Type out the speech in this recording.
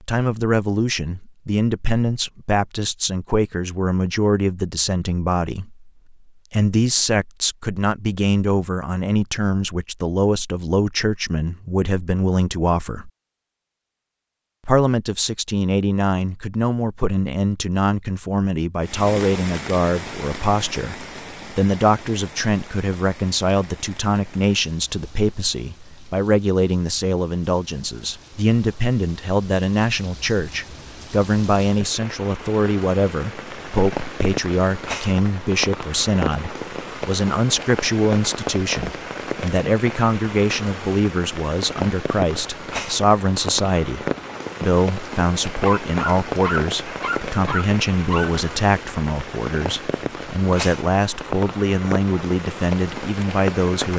time of the Revolution, the Independents, Baptists, and Quakers were a majority of the dissenting body, and these sects could not be gained over on any terms which the lowest of low churchmen would have been willing to offer. Parliament of 1689 could no more put an end to nonconformity by tolerating a garb or a posture than the Doctors of Trent could have reconciled the Teutonic nations to the papacy by regulating the sale of indulgences. The Independent held that a national church, governed by any central authority whatever, pope, patriarch, king, bishop, or synod, was an unscriptural institution, and that every congregation of believers was, under Christ, a sovereign society. The bill found support in all quarters. The Comprehension Bill was attacked from all quarters, and was at last coldly and languidly defended even by those who